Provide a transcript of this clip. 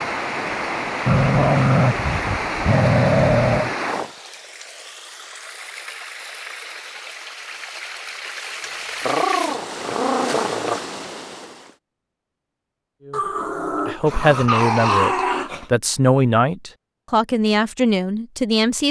I hope heaven may remember it. That snowy night? 'Clock in the afternoon, to the MC